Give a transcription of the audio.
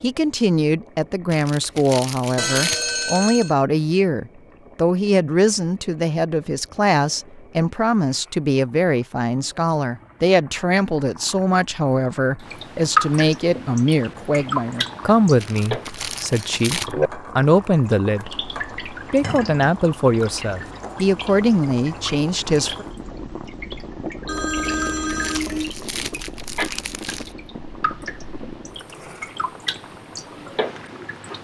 He continued at the grammar school, however, only about a year, though he had risen to the head of his class and promised to be a very fine scholar. They had trampled it so much, however, as to make it a mere quagmire. "Come with me," said she, and opened the lid. "Pick out an apple for yourself." He accordingly changed his